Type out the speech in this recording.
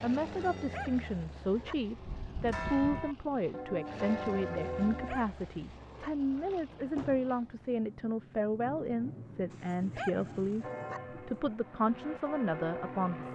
a method of distinction so cheap that fools employ it to accentuate their incapacity. 10 minutes isn't very long to say an eternal farewell in, said Anne tearfully. To put the conscience of another upon the